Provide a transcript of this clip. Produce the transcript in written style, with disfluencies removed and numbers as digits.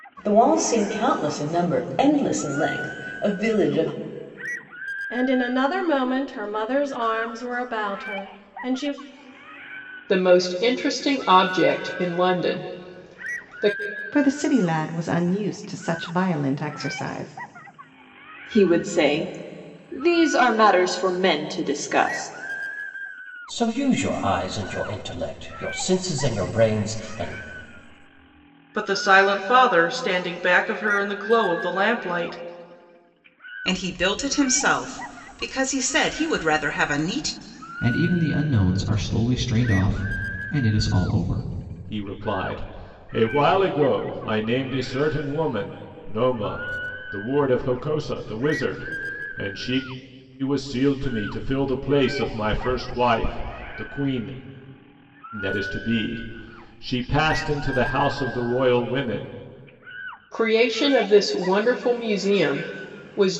The walls seem countless in number, endless in length, a village of... And in another moment her mother's arms were about her, and she... The most interesting object in London. For the city lad was unused to such violent exercise. He would say, "These are matters for men to discuss." So use your eyes and your intellect, your senses and your brains, and... But the silent father, standing back of her in the glow of the lamplight. And he built it himself, because he said he would rather have a neat... And even the unknowns are slowly strained off, and it is all over. He replied, "A while ago I named a certain woman, Noma, the ward of Hokosa, the wizard, and she was sealed to me to fill the place of my first wife, the queen that is to be. She passed into the house of the royal women." Creation of this wonderful museum was